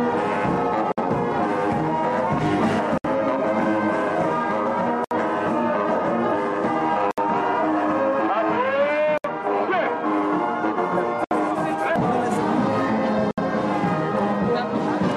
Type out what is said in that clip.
(no speech)